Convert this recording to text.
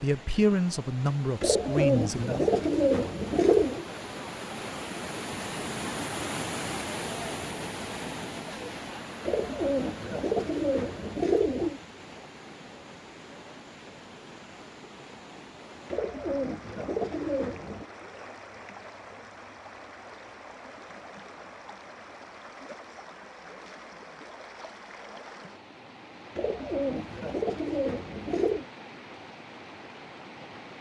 the appearance of a number of screens in the